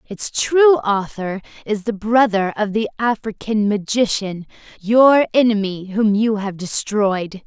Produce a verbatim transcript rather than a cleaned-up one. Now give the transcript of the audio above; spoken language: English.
Its true author is the brother of the African magician, your enemy whom you have destroyed.